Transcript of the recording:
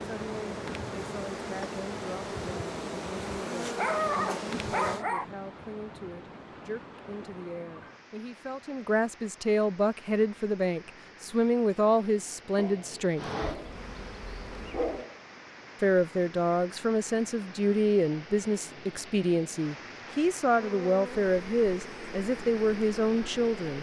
Suddenly, they saw his back end drop down. Hal, clinging to it, jerked into the air. When he felt him grasp his tail, Buck headed for the bank, swimming with all his splendid strength. Fair of their dogs, from a sense of duty and business expediency, he saw to the welfare of his as if they were his own children.